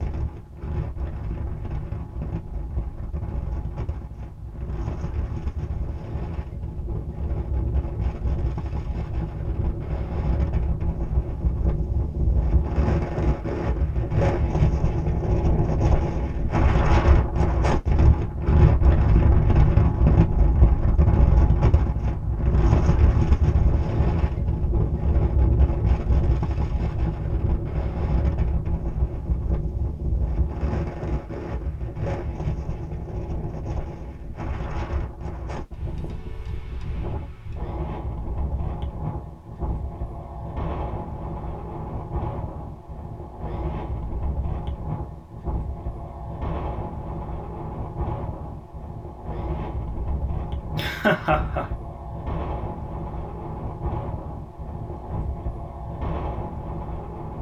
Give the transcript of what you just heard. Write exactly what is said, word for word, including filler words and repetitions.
(no speech)